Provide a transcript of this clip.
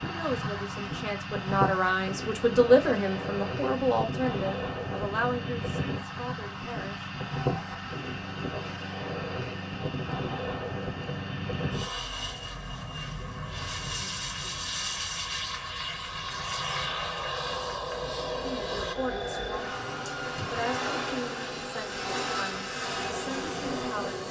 Who knows whether some chance would not arise which would deliver him from the horrible alternative of allowing her to see his father perish. He had reported Sir Walter, but as the King consented this time, the sons were powerless